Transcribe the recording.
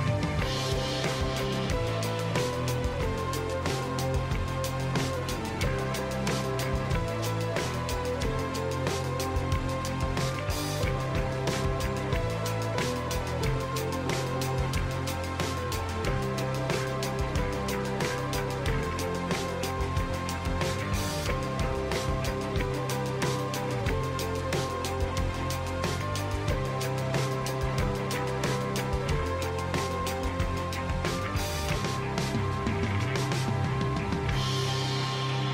(no speech)